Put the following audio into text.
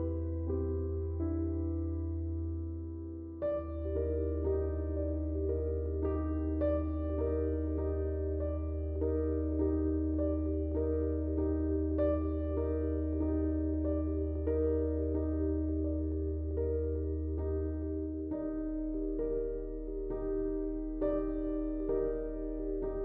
(no speech)